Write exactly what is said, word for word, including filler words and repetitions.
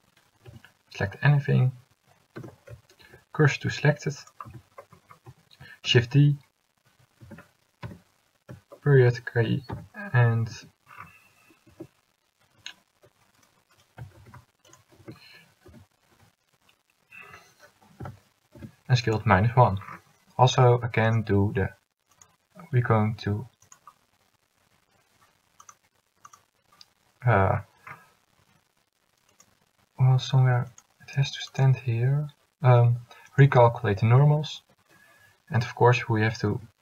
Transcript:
select anything, cursor to selected, Shift D, period K, and and scaled minus one. Also again do the, we're going to uh, well, somewhere it has to stand here, um, recalculate the normals, and of course we have to